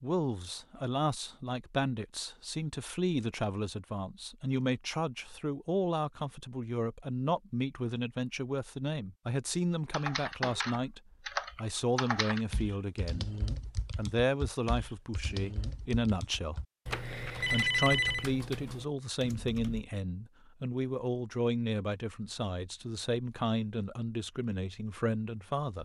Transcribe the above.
Wolves, alas, like bandits, seem to flee the traveller's advance, and you may trudge through all our comfortable Europe and not meet with an adventure worth the name. I had seen them coming back last night. I saw them going afield again. And there was the life of Boucher in a nutshell. And tried to plead that it was all the same thing in the end, and we were all drawing near by different sides to the same kind and undiscriminating friend and father.